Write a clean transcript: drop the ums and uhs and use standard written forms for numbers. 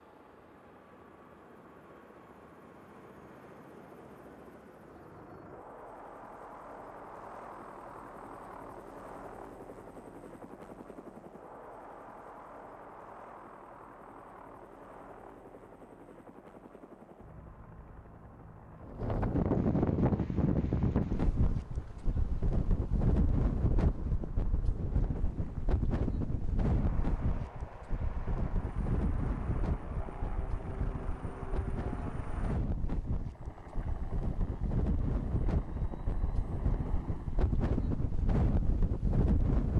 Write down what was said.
(no speech)